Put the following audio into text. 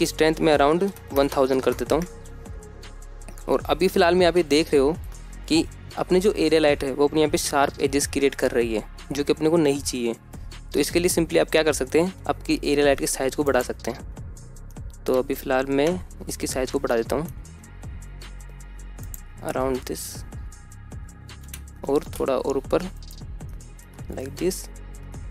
की स्ट्रेंथ मैं अराउंड 1000 कर देता हूँ। और अभी फ़िलहाल में यहाँ पे देख रहे हो कि अपने जो एरिया लाइट है वो अपने यहाँ पे शार्प एजेस क्रिएट कर रही है, जो कि अपने को नहीं चाहिए। तो इसके लिए सिंपली आप क्या कर सकते हैं, आपकी एरिया लाइट के साइज़ को बढ़ा सकते हैं। तो अभी फ़िलहाल मैं इसकी साइज़ को बढ़ा देता हूँ अराउंड दिस, और थोड़ा और ऊपर लाइक दिस।